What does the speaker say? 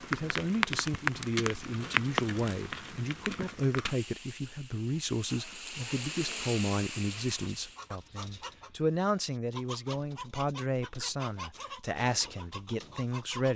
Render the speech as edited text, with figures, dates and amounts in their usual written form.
It has only to sink into the earth in its usual way, and you could not overtake it if you had the resources of the biggest coal mine in existence. To announcing that he was going to Padre Passanha to ask him to get things ready